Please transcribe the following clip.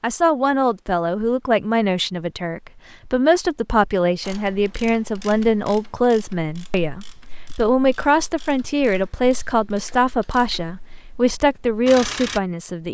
I saw one old fellow who looked like my notion of a Turk, but most of the population had the appearance of London old clothes men. But when we crossed the frontier at a place called Mustapha Pasha, we struck the real supineness of the